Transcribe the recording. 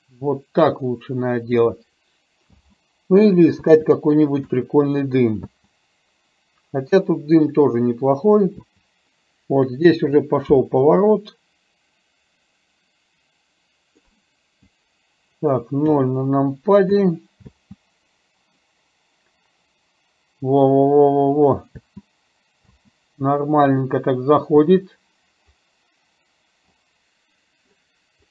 Вот так лучше надо делать. Ну или искать какой-нибудь прикольный дым. Хотя тут дым тоже неплохой. Вот здесь уже пошел поворот. Так, 0 на нампаде. Во. Нормальненько так заходит.